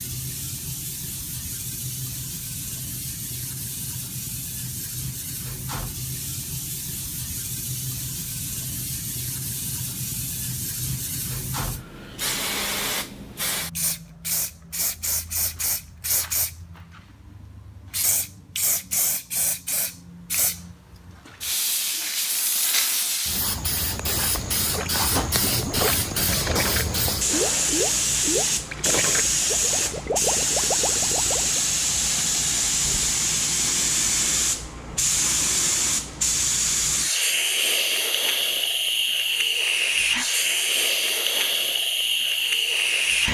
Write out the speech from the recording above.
(no speech)